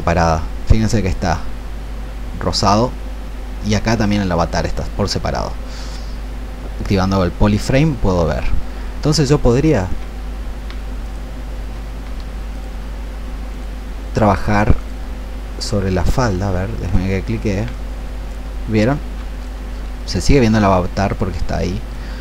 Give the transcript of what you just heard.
parada. Fíjense que está rosado y acá también el avatar está por separado. Activando el polyframe puedo ver. Entonces yo podría trabajar sobre la falda. A ver, déjenme que clique. ¿Vieron? Se sigue viendo el avatar porque está ahí.